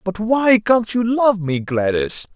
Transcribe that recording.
But why can't you love me, Gladys?